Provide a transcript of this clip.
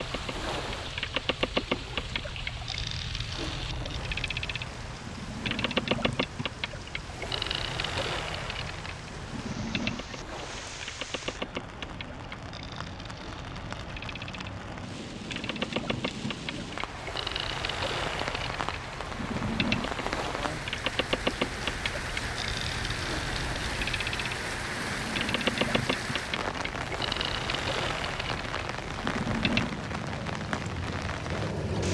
(no speech)